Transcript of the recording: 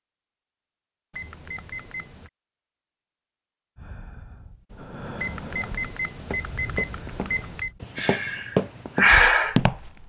(no speech)